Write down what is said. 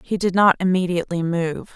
He did not immediately move.